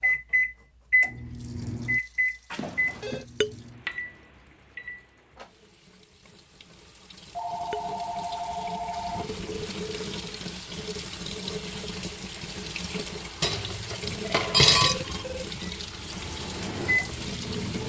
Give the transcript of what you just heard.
(no speech)